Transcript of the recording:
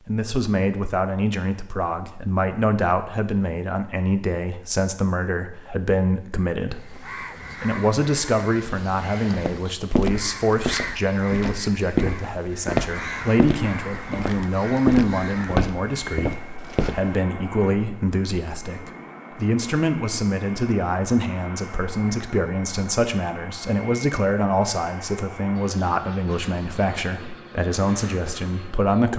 and this was made without any journey to Prague, and might no doubt have been made on any day since the murder had been committed. And it was a discovery for not having made which the police force generally was subjected to heavy censure. Lady Cantrip, than whom no woman in London was more discreet, had been equally enthusiastic. The instrument was submitted to the eyes and hands of persons experienced in such matters, and it was declared on all sides that the thing was not of English manufacture. At his own suggestion, put on the